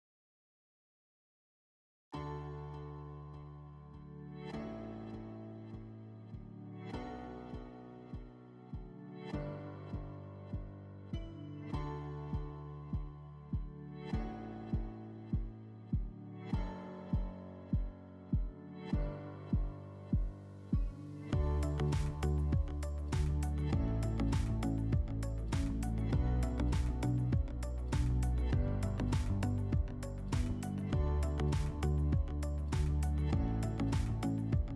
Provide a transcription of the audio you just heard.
(no speech)